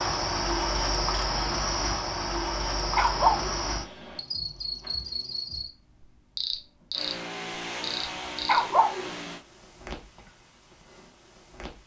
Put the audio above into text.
(no speech)